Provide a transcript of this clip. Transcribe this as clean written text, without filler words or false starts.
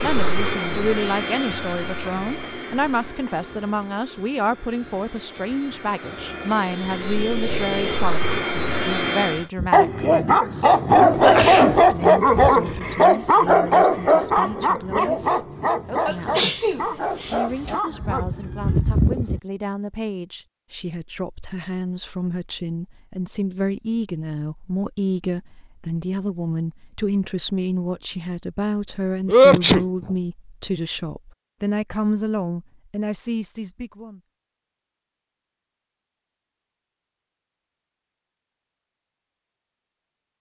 None of you seem to really like any story but your own, and I must confess that among us we are putting forth a strange baggage. Mine have real literary quality, and a very dramatic climax. He wrinkled his brows and glanced half whimsically down the page. She had dropped her hands from her chin and seemed very eager now, more eager than the other woman, to interest me in what she had about her, and so rolled me to the shop. Then I comes along, and I sees these big ones.